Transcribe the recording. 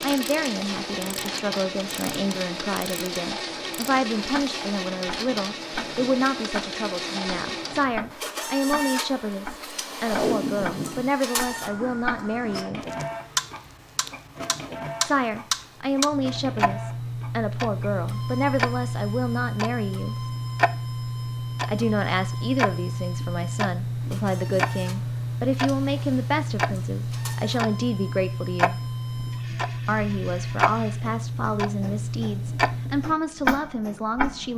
I am very unhappy to have to struggle against my anger and pride every day. If I had been punished for them when I was little, it would not be such a trouble to me now. Sire, I am only a shepherdess, and a poor girl, but nevertheless I will not marry you. Sire, I am only a shepherdess, and a poor girl, but nevertheless I will not marry you. I do not ask either of these things for my son, replied the good king, but if you will make him the best of princes, I shall indeed be grateful to you. Sorry he was for all his past follies and misdeeds, and promised to love him as long as she